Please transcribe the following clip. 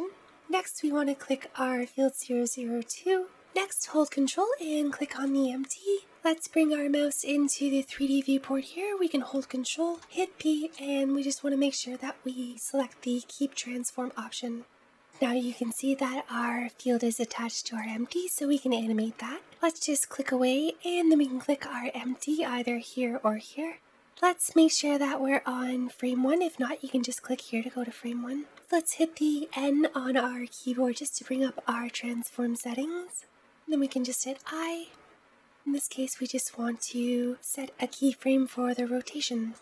Next, we want to click our field 002. Next, hold Control and click on the empty. Let's bring our mouse into the 3D viewport here. We can hold Control, hit P, and we just want to make sure that we select the Keep Transform option. Now you can see that our field is attached to our empty, so we can animate that. Let's just click away, and then we can click our empty either here or here. Let's make sure that we're on frame 1. If not, you can just click here to go to frame 1. Let's hit the N on our keyboard just to bring up our transform settings. Then we can just hit I. In this case, we just want to set a keyframe for the rotation.